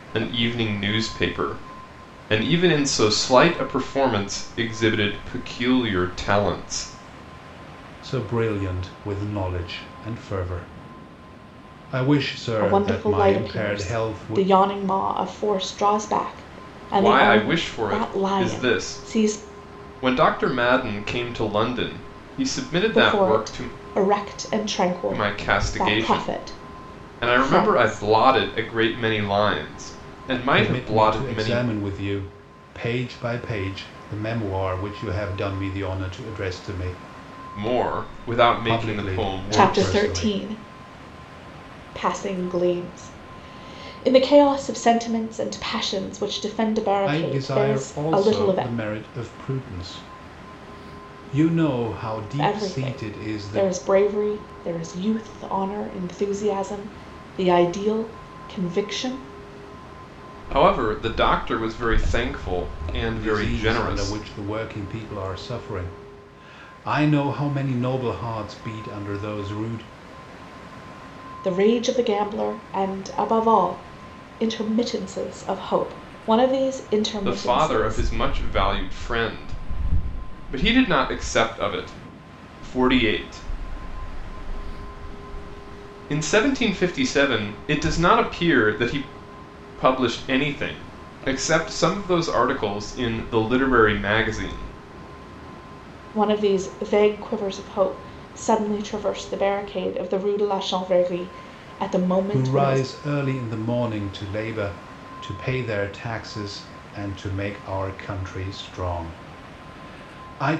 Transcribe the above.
an evening newspaper, and even in so slight a performance exhibited peculiar talents. So brilliant with knowledge and fervour. I wish, sir, that my impaired health would... The yawning maw of force draws back, and why I wish for it is this. When Dr. Madden came to London, he submitted that work to erect and tranquil, my castigation, and I remember I blotted a great many lines, and might have blotted many... examine with you, page by page, the memoir which you have done me the honour to address to me. More, without making the poem work. Chapter 13. Passing Gleams. In the chaos of sentiments and passions which defend a barricade, there is a little of it. The merit of prudence. You know how deep-seated is the... There is bravery, there is youth, honor, enthusiasm, the ideal, conviction. However, the doctor was very thankful and very generous. Under which the working people are suffering. I know how many noble hearts beat under those rude... The rage of the gambler, and, above all, intermittences of hope. One of these intermittences... The father of his much valued friend. But he did not accept of it. 48. In 1757, it does not appear that he published anything, except some of those articles in the Literary Magazine. One of these vague quivers of hope suddenly traversed the barricade of the Rue de la Chanvrerie at the moment who rise early in the morning to labour, to pay their taxes, and to make our country strong. I